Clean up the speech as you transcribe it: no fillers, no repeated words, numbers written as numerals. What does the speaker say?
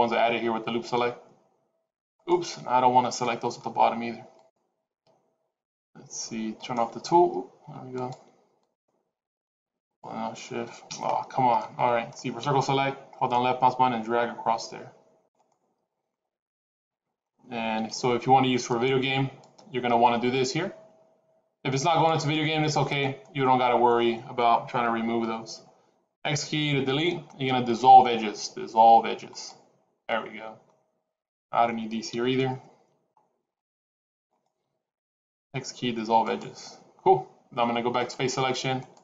ones I added here with the loop select. Oops, and I don't want to select those at the bottom either. Let's see, turn off the tool. There we go. Well, shift. Oh, come on. All right, see for circle select, hold down left mouse button and drag across there. And so if you want to use for a video game, you're going to want to do this here. If it's not going into video game, it's okay. You don't got to worry about trying to remove those. X key to delete, you're going to dissolve edges. Dissolve edges. There we go. I don't need these here either. X key, dissolve edges. Cool. Now I'm going to go back to face selection,